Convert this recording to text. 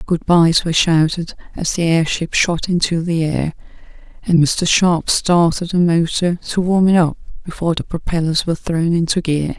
Goodbyes were shouted as the airship shot into the air, and Mr. Sharp started the motor to warm it up before the propellers were thrown into gear.